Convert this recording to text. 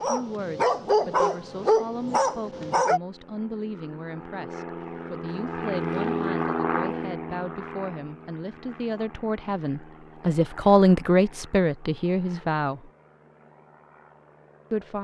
Few words, but they were so solemnly spoken that the most unbelieving were impressed. For the youth laid one hand on the grey head bowed before him, and lifted the other toward heaven, as if calling the Great Spirit to hear his vow. Good Father,